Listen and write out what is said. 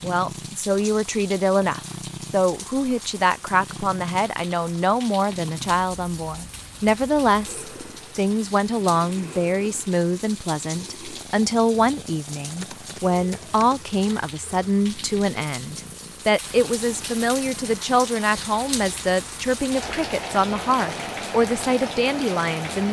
Well, so you were treated ill enough. Though who hit you that crack upon the head, I know no more than the child unborn. Nevertheless, things went along very smooth and pleasant until one evening when all came of a sudden to an end. That it was as familiar to the children at home as the chirping of crickets on the hearth or the sight of dandelions in